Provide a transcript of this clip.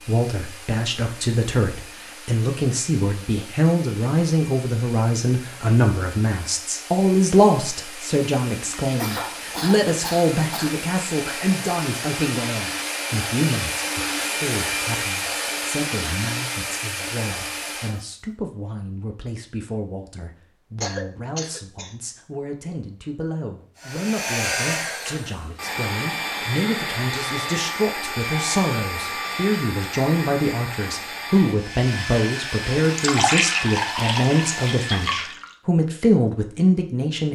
Walter dashed up to the turret, and looking seaward beheld rising over the horizon a number of masts. "All is lost!" Sir John exclaimed. "Let us fall back to the castle and die fighting there." In a few minutes, a whole happened. Several masts of bread and a stoup of wine were placed before Walter, while Ralph's wants were attended to below. When up later, Sir John exclaimed, "Mary the Countess is distraught with her sorrows." Here he was joined by the archers, who with bent bows prepared to resist the advance of the French, whom it filled with indignation